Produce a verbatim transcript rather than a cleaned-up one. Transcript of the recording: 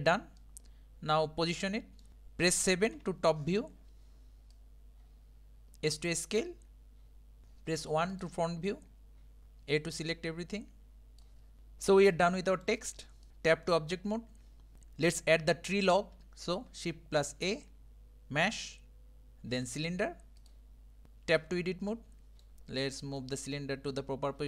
done. Now position it, press seven to top view, S to scale, press one to front view, A to select everything. So we are done with our text. Tap to object mode. Let's add the tree log. So shift plus A, mesh, then cylinder. Tap to edit mode. Let's move the cylinder to the proper position.